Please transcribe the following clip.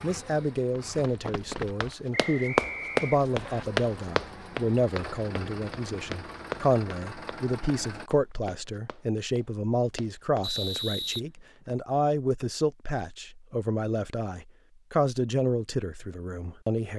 Miss Abigail's sanitary stores, including a bottle of Apodeldoc, were never called into requisition. Conway, with a piece of court plaster in the shape of a Maltese cross on his right cheek, and I with a silk patch over my left eye, caused a general titter through the room.